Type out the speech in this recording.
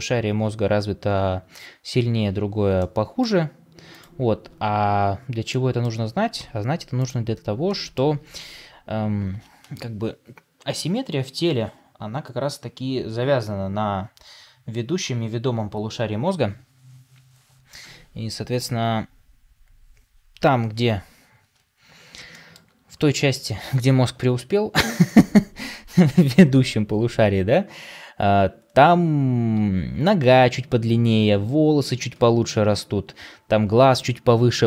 полушарие мозга развито сильнее, другое похуже. Вот. А для чего это нужно знать? А знать это нужно для того, что как бы асимметрия в теле, она как раз таки завязана на ведущем и ведомом полушарии мозга. И, соответственно, там, где в той части, где мозг преуспел, в ведущем полушарии, да, там нога чуть подлиннее, волосы чуть получше растут, там глаз чуть повыше